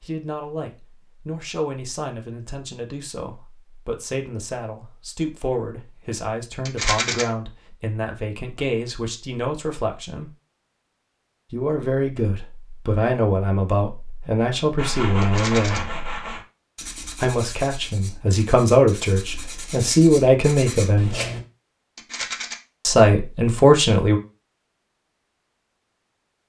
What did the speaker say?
He did not alight, nor show any sign of an intention to do so, but sate in the saddle, stooped forward, his eyes turned upon the ground, in that vacant gaze which denotes reflection. "You are very good, but I know what I'm about, and I shall proceed in my own way. I must catch him as he comes out of church, and see what I can make of him." Sight, unfortunately,